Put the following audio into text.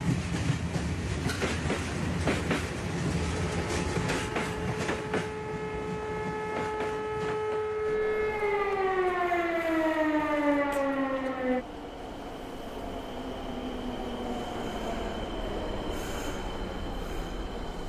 (no speech)